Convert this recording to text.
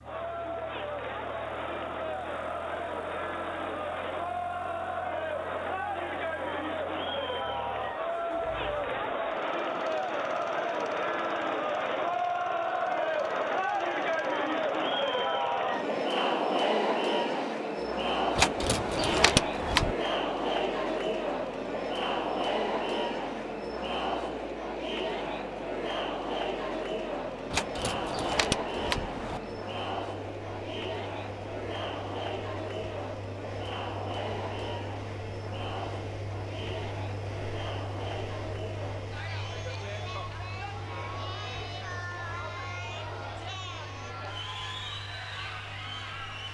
(no speech)